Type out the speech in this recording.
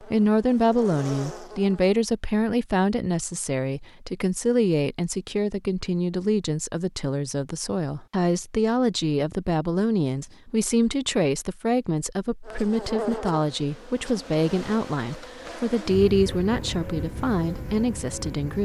In northern Babylonia, the invaders apparently found it necessary to conciliate and secure the continued allegiance of the tillers of the soil. Ties theology of the Babylonians, we seem to trace the fragments of a primitive mythology which was vague in outline, for the deities were not sharply defined and existed in groups.